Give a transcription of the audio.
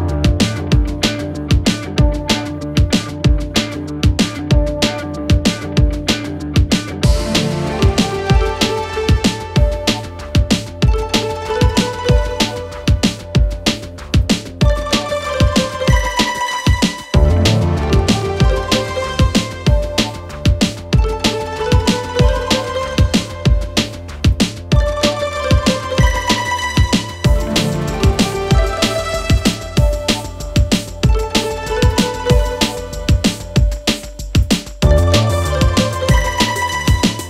(no speech)